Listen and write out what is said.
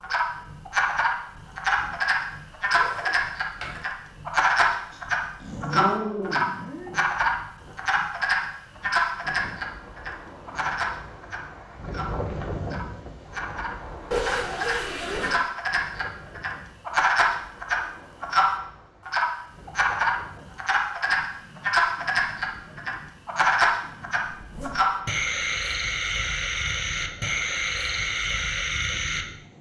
(no speech)